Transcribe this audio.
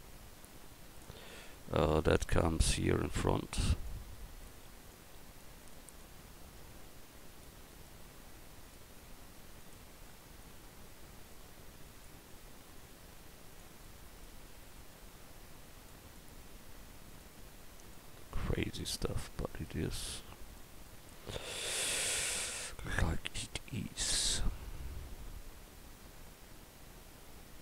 that comes here in front. Crazy stuff, but it is like it is.